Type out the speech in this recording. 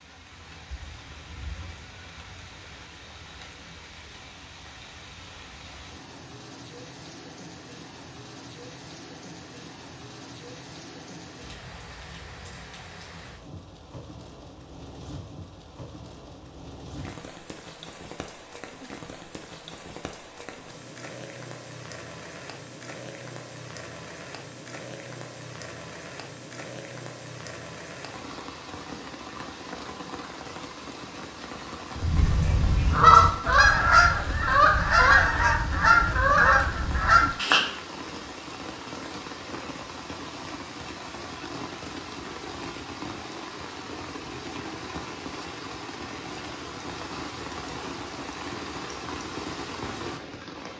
(no speech)